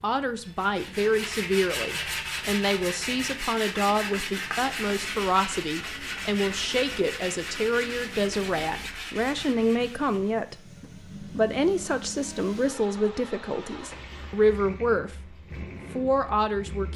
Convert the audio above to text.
Otters bite very severely, and they will seize upon a dog with the utmost ferocity and will shake it as a terrier does a rat. Rationing may come yet, but any such system bristles with difficulties. River Wharfe, 4 otters were